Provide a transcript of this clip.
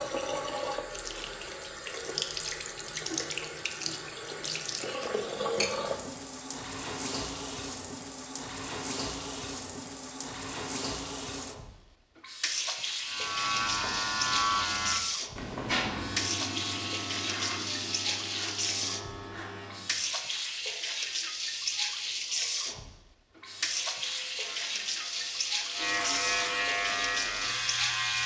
(no speech)